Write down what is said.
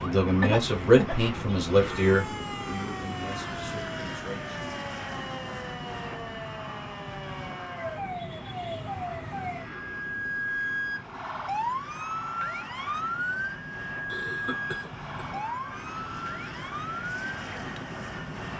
Dug a mass of red paint from his left ear, removed a mass of soot from his right cheek.